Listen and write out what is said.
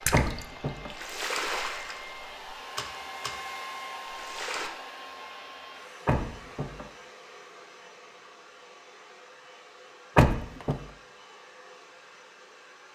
(no speech)